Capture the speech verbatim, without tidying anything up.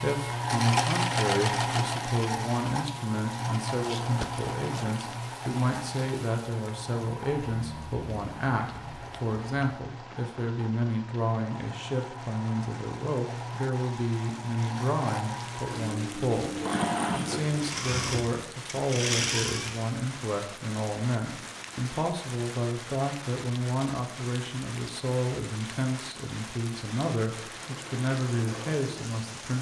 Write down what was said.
If, on the contrary, we suppose one instrument and several chemical agents, we might say that there are several agents but one act. For example, if there be many drawing a ship by means of a rope, there will be many drawing but one pull. It seems, therefore, to follow that there is one intellect in all men. Impossible by the fact that when one operation of the soul is intense, it includes another, which could never be the case unless the